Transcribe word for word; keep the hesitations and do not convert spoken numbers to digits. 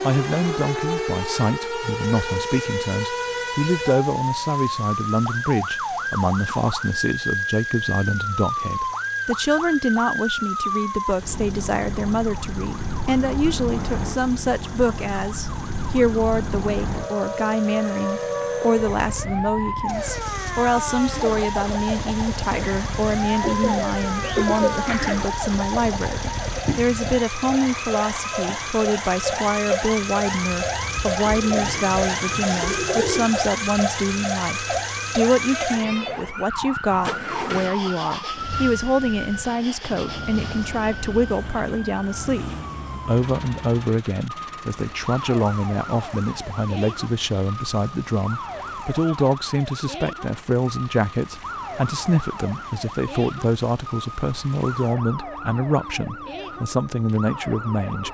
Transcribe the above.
I have known a donkey, by sight, even not on speaking terms, who lived over on the Surrey side of London Bridge, among the fastnesses of Jacob's Island dockhead. The children did not wish me to read the books they desired their mother to read, and I usually took some such book as Hereward the Wake, or Guy Mannering, or The Last of the Mohicans, or else some story about a man-eating tiger or a man-eating lion from one of the hunting books in my library. There is a bit of homely philosophy quoted by Squire Bill Widener of Widener's Valley, Virginia, which sums up one's duty in life. Do what you can with what you've got, where you are. He was holding it inside his coat, and it contrived to wiggle partly down the sleeve. Over and over again, as they trudge along in their off minutes behind the legs of the show and beside the drum, but all dogs seem to suspect their frills and jackets, and to sniff at them as if they thought those articles of personal adornment an eruption, and something in the nature of mange.